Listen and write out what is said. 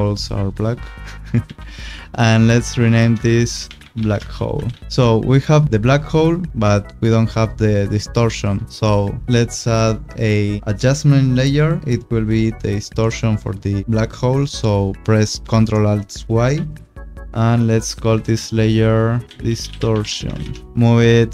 holes are black. And let's rename this black hole. So we have the black hole, but we don't have the distortion. So let's add a adjustment layer. It will be the distortion for the black hole. So press Ctrl+Alt+Y and let's call this layer distortion. Move it